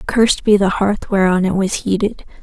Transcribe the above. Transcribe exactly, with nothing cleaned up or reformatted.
Cursed be the hearth whereon it was heated.